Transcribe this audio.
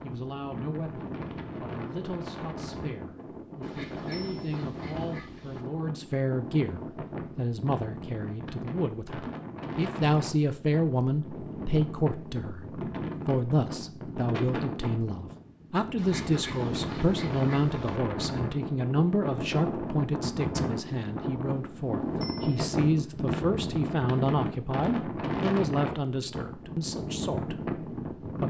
He was allowed no weapon but a little Scots spear, which was the only thing of all her lord's fair gear that his mother carried to the wood with her. If thou see a fair woman, pay court to her, for thus thou wilt obtain love. After this discourse Perceval mounted the horse, and taking a number of sharp-pointed sticks in his hand, he rode forth. He seized the first he found unoccupied, and was left undisturbed. In such sort. But